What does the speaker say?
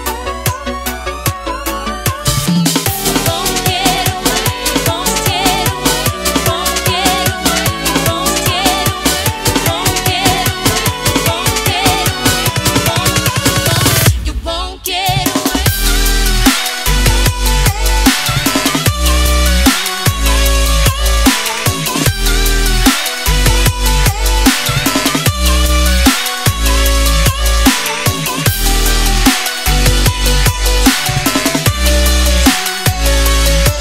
(no speech)